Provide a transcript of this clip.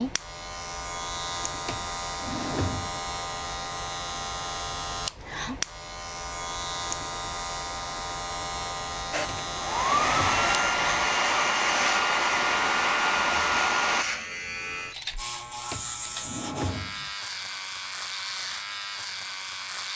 (no speech)